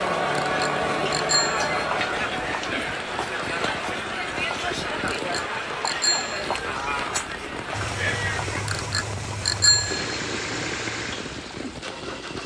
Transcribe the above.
(no speech)